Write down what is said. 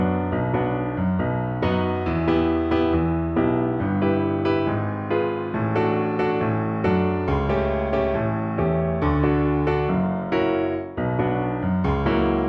(no speech)